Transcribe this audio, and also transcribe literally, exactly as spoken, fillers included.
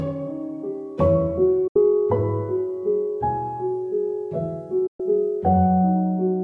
(no speech)